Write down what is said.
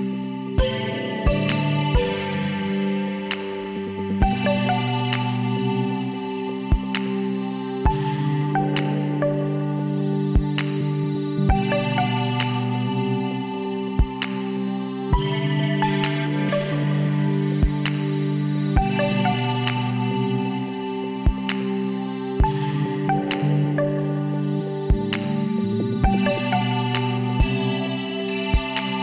(no speech)